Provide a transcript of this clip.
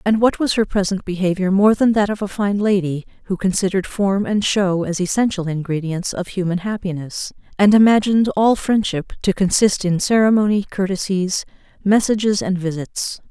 And what was her present behavior more than that of a fine lady who considered form and show as essential ingredients of human happiness, and imagined all friendship to consist in ceremony, courtesies, messages, and visits?